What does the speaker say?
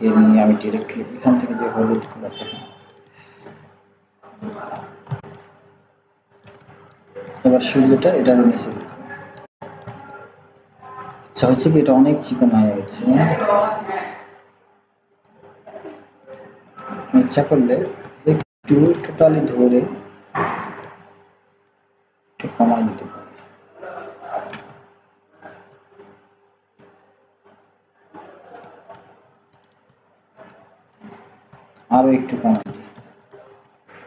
এর নিয়ে আমি ডিরেক্টলি এখান থেকে যে হলুদগুলো আছে এবার সূর্যটা এটারও নিচে দিই। আচ্ছা হচ্ছে কি এটা অনেক চিকন হয়ে গেছে, ইচ্ছা করলে একটু টোটালি ধরে একটু কমাই দিতে পারি। আরো একটু কমাই দিই।